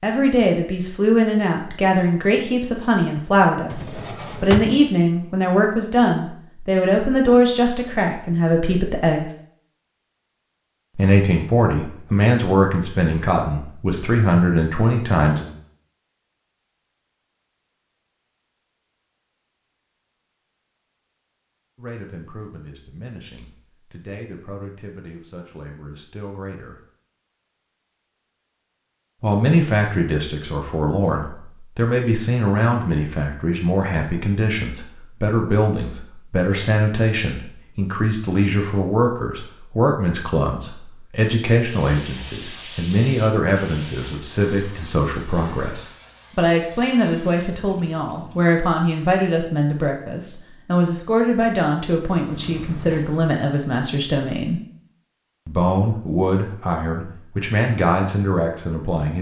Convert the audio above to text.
Every day the bees flew in and out, gathering great heaps of honey and flower dust; but in the evening, when their work was done, they would open the doors just a crack and have a peep at the eggs. In 1840, a man's work in spinning cotton was 320 times the rate of improvement is diminishing. Today, the productivity of such labor is still greater. While many factory districts are forlorn, there may be seen around many factories more happy conditions, better buildings, better sanitation, increased leisure for workers, workmen's clubs, educational agencies, and many other evidences of civic and social progress. But I explained that his wife had told me all, whereupon he invited us men to breakfast, and was escorted by Don to a point which he had considered the limit of his master's domain. Bone, wood, iron, which man guides and directs in applying his